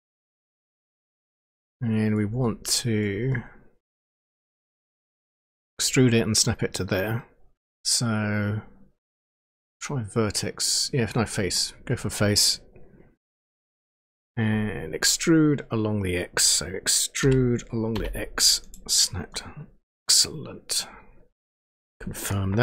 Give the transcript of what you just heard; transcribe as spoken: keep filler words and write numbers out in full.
And we want to extrude it and snap it to there. So try vertex. Yeah, no, face. Go for face. And extrude along the X. So extrude along the X. Snapped. Excellent. Confirm that.